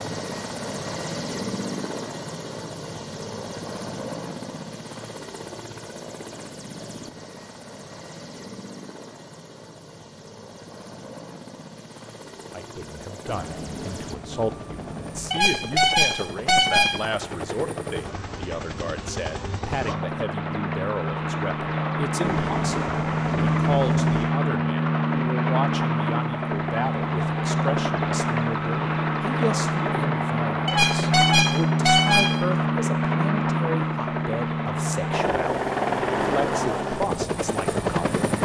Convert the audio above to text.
I couldn't have done anything to insult you. See if you can't arrange that last resort thing, the other guard said, patting the heavy blue barrel of his weapon. It's impossible, he called to the other men who were watching the unequal battle with expressionless immobility. I guess the environments would describe Earth as a planetary hotbed of sexuality. Flexive closets like a color